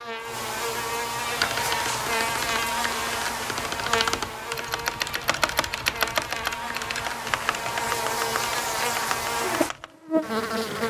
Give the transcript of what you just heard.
(no speech)